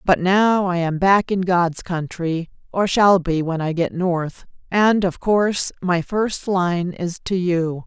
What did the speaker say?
But now I am back in God's country, or shall be when I get north. And, of course, my first line is to you.